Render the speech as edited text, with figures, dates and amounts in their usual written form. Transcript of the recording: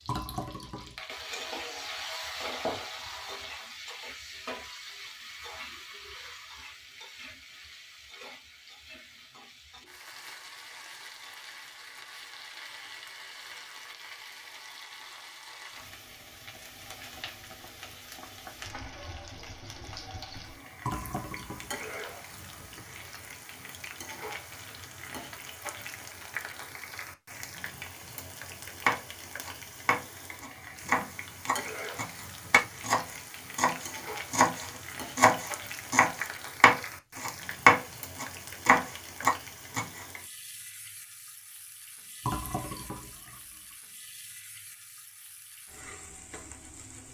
(no speech)